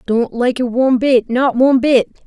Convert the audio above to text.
Don't like it one bit, not one bit.